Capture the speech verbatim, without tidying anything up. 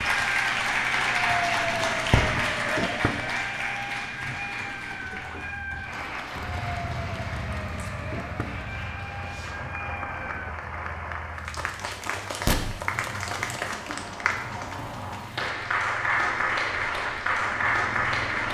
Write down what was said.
(no speech)